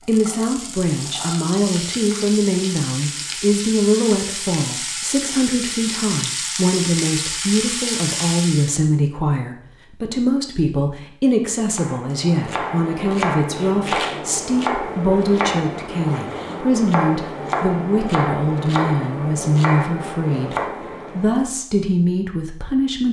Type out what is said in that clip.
In the south branch, a mile or two from the main valley, is the Illilouette Fall, 600 feet high, one of the most beautiful of all the Yosemite Choir, but to most people inaccessible as yet on account of its rough, steep, boulder-choked canyon. Rosamond, the wicked old man, was never freed. Thus did he meet with punishment